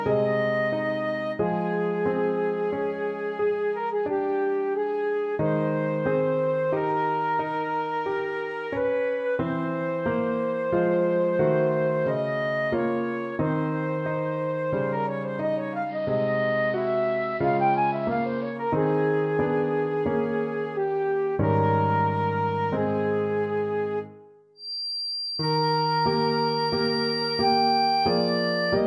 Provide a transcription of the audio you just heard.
(no speech)